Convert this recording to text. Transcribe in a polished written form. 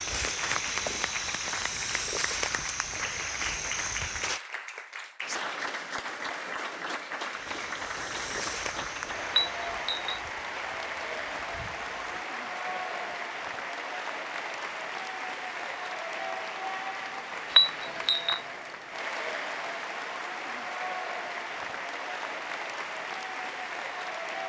(no speech)